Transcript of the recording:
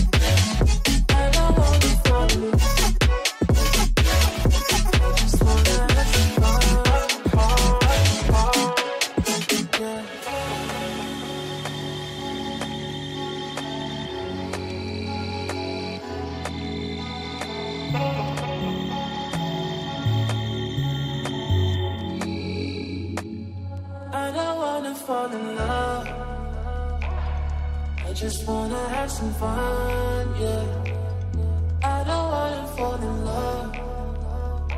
Fall in love. I just wanna have some fun, yeah. I don't wanna fall in love.